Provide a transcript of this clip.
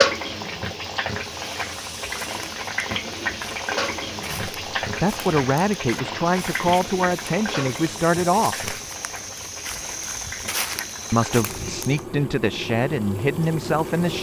That's what Eradicate was trying to call to our attention as we started off. Must have sneaked into the shed and hidden himself in the